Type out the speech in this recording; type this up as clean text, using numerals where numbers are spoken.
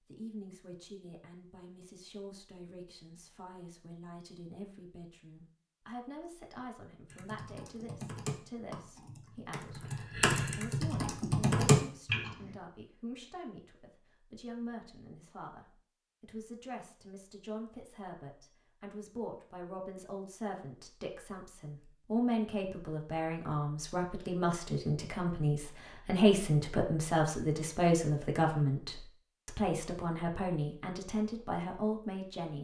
The evenings were chilly, and by Mrs. Shaw's directions, fires were lighted in every bedroom. I have never set eyes on him from that day to this, he added. And this morning, in Merchant Street in Derby, whom should I meet with but young Merton and his father? It was addressed to Mr. John Fitzherbert, and was bought by Robin's old servant, Dick Sampson. All men capable of bearing arms rapidly mustered into companies, and hastened to put themselves at the disposal of the government. Placed upon her pony, and attended by her old maid Jenny,